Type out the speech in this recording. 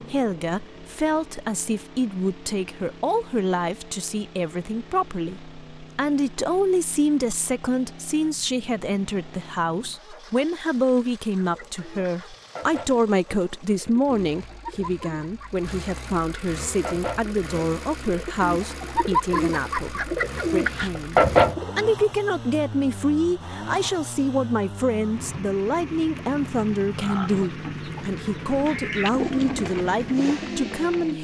Helga felt as if it would take her all her life to see everything properly. And it only seemed a second since she had entered the house when Habogi came up to her. "I tore my coat this morning," he began, when he had found her sitting at the door of her house eating an apple with pain. "And if you cannot get me free, I shall see what my friends, the lightning and thunder, can do." And he called loudly to the lightning to come and